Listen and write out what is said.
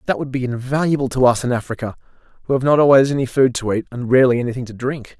That would be invaluable to us in Africa, who have not always any food to eat and rarely anything to drink.